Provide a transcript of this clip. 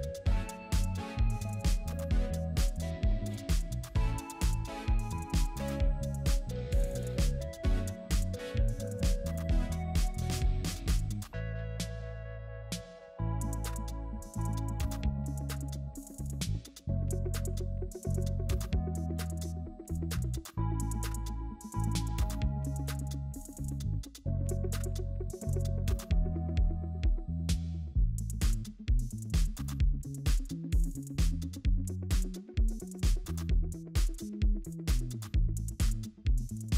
(no speech)